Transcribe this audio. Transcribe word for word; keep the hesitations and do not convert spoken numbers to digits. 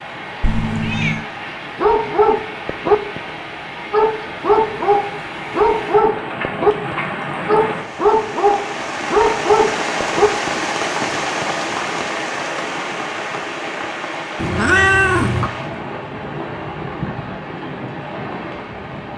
(no speech)